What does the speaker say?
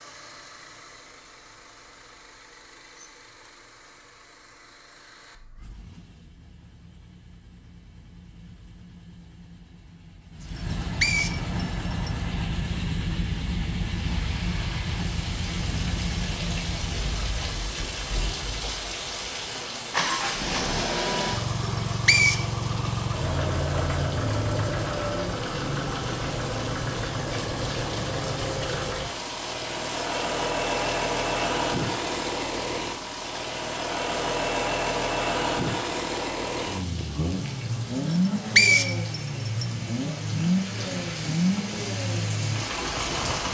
(no speech)